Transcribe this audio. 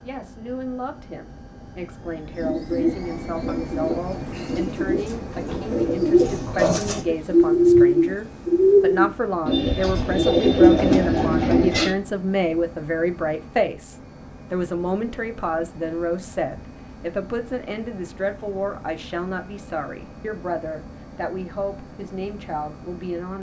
Yes, knew and loved him," exclaimed Harold, raising himself on his elbow, and turning a keenly interested, questioning gaze upon the stranger. But not for long. They were presently broken in upon by the appearance of May with a very bright face. There was a momentary pause, then Rose said, "If it puts an end to this dreadful war, I shall not be sorry. Your brother, that we hope his name child will be an honor."